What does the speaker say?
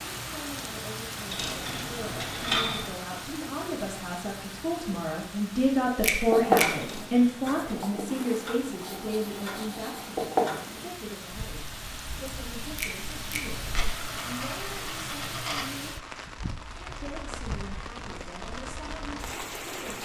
All of us house after school tomorrow and dig out the poor habit and flop it in the seniors' faces the day we open back.